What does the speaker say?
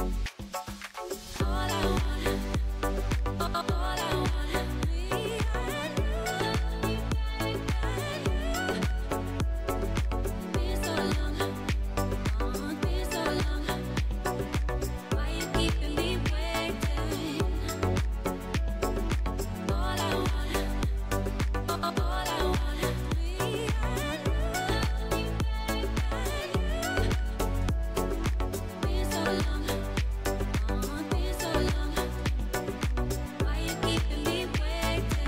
(no speech)